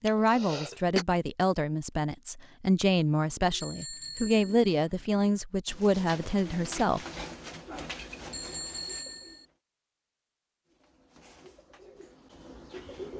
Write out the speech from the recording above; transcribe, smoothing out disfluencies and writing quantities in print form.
Their arrival was dreaded by the elder Miss Bennets, and Jane more especially, who gave Lydia the feelings which would have attended herself.